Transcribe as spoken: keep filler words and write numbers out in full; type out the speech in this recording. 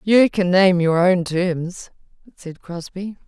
"You can name your own terms," said Crosby.